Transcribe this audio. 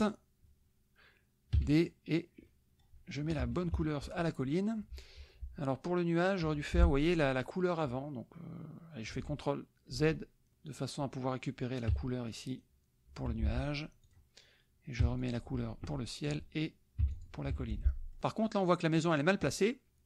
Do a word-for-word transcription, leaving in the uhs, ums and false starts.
D et je mets la bonne couleur à la colline. Alors pour le nuage, j'aurais dû faire, vous voyez, la, la couleur avant. Donc, euh, allez, je fais contrôle Z de façon à pouvoir récupérer la couleur ici pour le nuage. Et je remets la couleur pour le ciel et pour la colline. Par contre, là, on voit que la maison elle est mal placée.